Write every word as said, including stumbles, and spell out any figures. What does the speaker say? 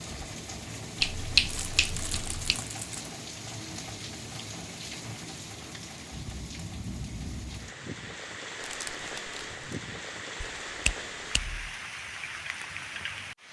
(no speech)